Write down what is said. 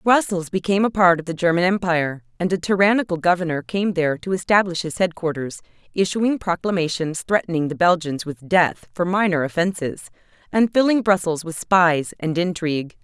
Brussels became a part of the German Empire, and a tyrannical governor came there to establish his headquarters, issuing proclamations threatening the Belgians with death for minor offenses, and filling Brussels with spies and intrigue.